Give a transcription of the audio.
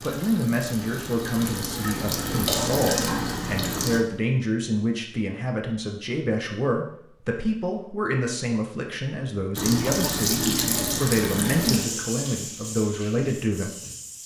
But then the messengers were come to the city of King Saul, and declared the dangers in which the inhabitants of Jabesh were. The people were in the same affliction as those in the other cities, for they lamented the calamity of those related to them.